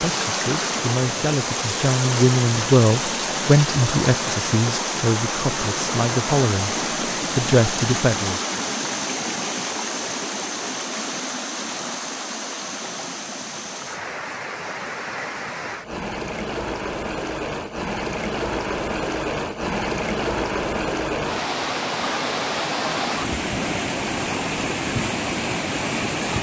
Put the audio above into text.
Ecstasy, the most delicate of charming women in the world, went into ecstasies over couplets like the following, addressed to the pedlar.